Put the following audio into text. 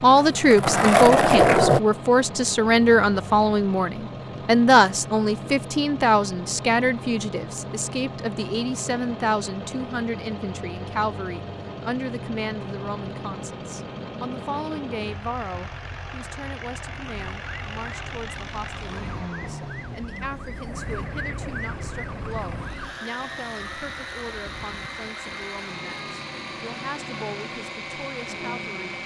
All the troops in both camps were forced to surrender on the following morning, and thus only 15,000 scattered fugitives escaped of the 87,200 infantry and cavalry under the command of the Roman consuls. On the following day, Varro, whose turn it was to command, marched towards the hostile Romans, and the Africans who had hitherto not struck a blow now fell in perfect order upon the flanks of the Roman mass, while Hasdrubal with his victorious cavalry